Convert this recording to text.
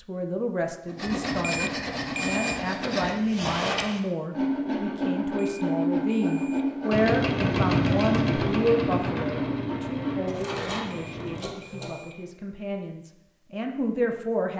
were a little rested, we started, and after riding a mile or more, we came to a small ravine, where we found one rear buffalo, too old and emaciated to keep up with his companions, and who, therefore,